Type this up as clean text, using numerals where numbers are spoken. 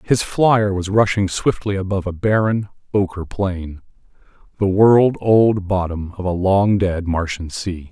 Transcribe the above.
His flyer was rushing swiftly above a barren, ochre plain, the world-old bottom of a long-dead Martian sea.